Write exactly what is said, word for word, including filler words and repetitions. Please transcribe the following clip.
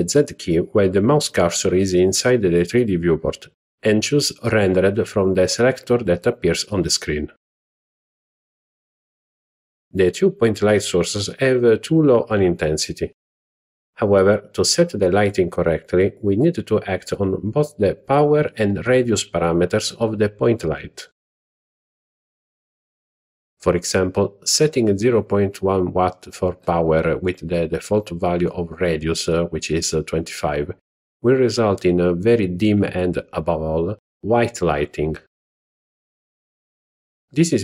Z key when the mouse cursor is inside the three D viewport, and choose Rendered from the selector that appears on the screen. The two-point light sources have too low an intensity. However, to set the lighting correctly, we need to act on both the power and radius parameters of the point light. For example, setting zero point one watt for power with the default value of radius, which is twenty-five, will result in a very dim and, above all, white lighting. This is